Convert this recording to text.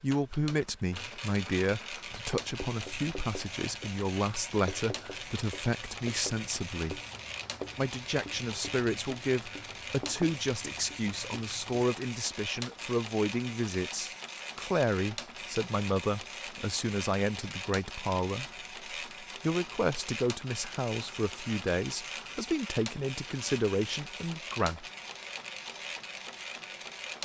You will permit me, my dear, to touch upon a few passages in your last letter that affect me sensibly. My dejection of spirits will give a too just excuse on the score of indisposition for avoiding visits. Clary, said my mother, as soon as I entered the great parlour, your request to go to Miss Howe's for a few days has been taken into consideration and granted.